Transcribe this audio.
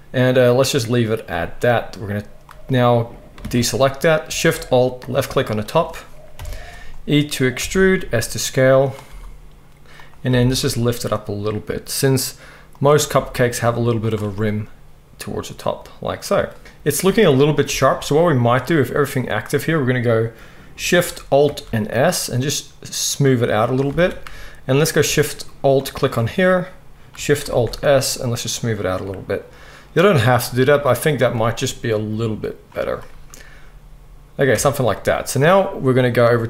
And let's just leave it at that. We're going to now deselect that, Shift Alt left click on the top, E to extrude, S to scale, and then this is lifted up a little bit since most cupcakes have a little bit of a rim towards the top, like so. It's looking a little bit sharp, so what we might do, if everything active here, we're going to go Shift Alt and S and just smooth it out a little bit. And let's go Shift Alt click on here, Shift Alt S, and let's just smooth it out a little bit. You don't have to do that, but I think that might just be a little bit better. Okay, something like that. So now we're going to go over